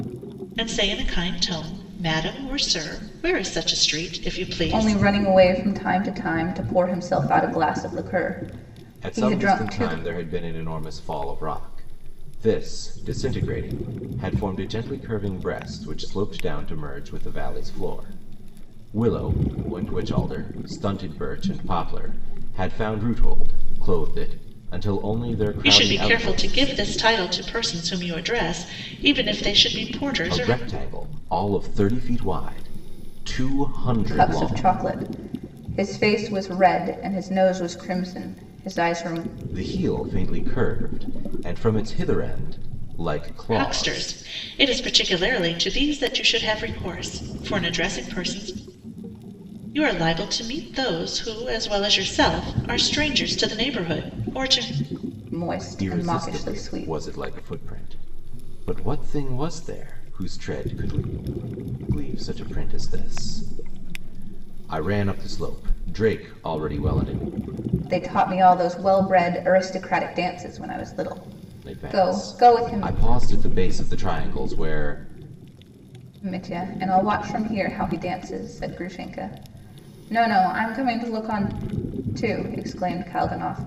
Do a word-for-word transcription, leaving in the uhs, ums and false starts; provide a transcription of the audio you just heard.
and say in a kind tone, "Madam or sir, where is such a street, if you please?" Only running away from time to time to pour himself out a glass of liqueur. At some distant time there had been an enormous fall of rock. This, disintegrating, had formed a gently curving breast which sloped down to merge with the valley's floor. Willow, and witch alder, stunted birch, and poplar had found roothold, clothed it, until only their crowding You should be careful to give this title to persons whom you address, even if they should be porters a or... A rectangle, all of thirty feet wide, two hundred Cups long. Cups of chocolate. His face was red, and his nose was crimson. His eyes were... The heel faintly curved, and from its hither end, like claws. Hucksters, it is particularly to these that you should have recourse, for in addressing persons you are liable to meet those who, as well as yourself, are strangers to the neighborhood, or to... Moist and mawkishly sweet. Was it like a footprint? But what thing was there whose tread could leave, leave such a print as this? I ran up the slope, Drake already well in it. They taught me all those well-bred, aristocratic dances when I was little. Go, go with him. I paused at the base of the triangles where... Mitya, and I'll watch from here how he dances, said Grushenka. No, no, I'm coming to look on, too, exclaimed Kalganov.